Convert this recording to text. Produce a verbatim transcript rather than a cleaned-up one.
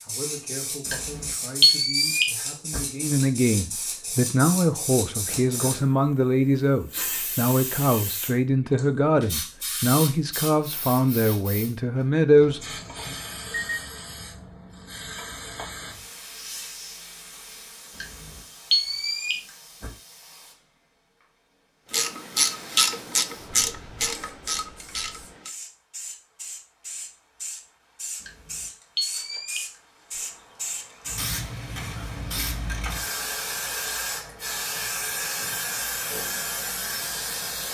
However careful Pahom tried to be, it happened again and again that now a horse of his got among the lady's oats, now a cow strayed into her garden, now his calves found their way into her meadows.